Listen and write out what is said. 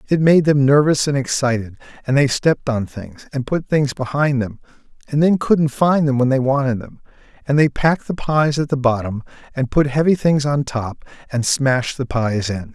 It made them nervous and excited, and they stepped on things and put things behind them, and then couldn't find them when they wanted them. And they packed the pies at the bottom and put heavy things on top and smashed the pies in.